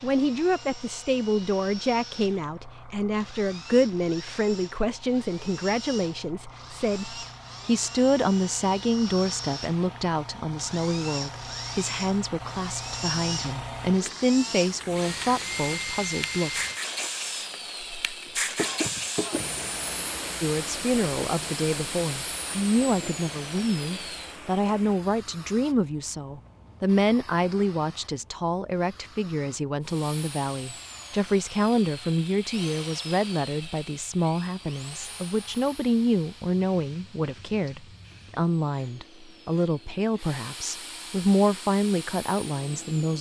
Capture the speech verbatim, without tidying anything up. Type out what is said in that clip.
When he drew up at the stable door, Jack came out, and after a good many friendly questions and congratulations, said, He stood on the sagging doorstep and looked out on the snowy world. His hands were clasped behind him, and his thin face wore a thoughtful, puzzled look. Stuart's funeral of the day before. I knew I could never win you, that I had no right to dream of you so. The men idly watched his tall, erect figure as he went along the valley. Geoffrey's calendar from year to year was red-lettered by these small happenings, of which nobody knew or knowing would have cared. Unlined, a little pale perhaps, with more finely cut outlines than those